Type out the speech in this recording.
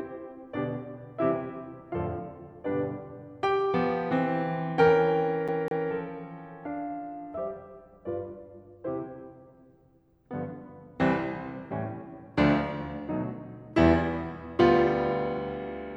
(no speech)